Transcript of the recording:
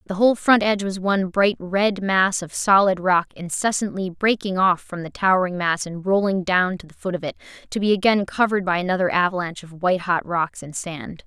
The whole front edge was one bright red mass of solid rock, incessantly breaking off from the towering mass and rolling down to the foot of it, to be again covered by another avalanche of white-hot rocks and sand.